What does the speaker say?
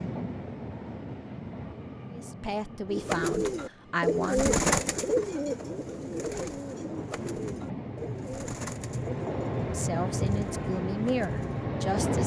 This path to be found. I want themselves in its gloomy mirror, just as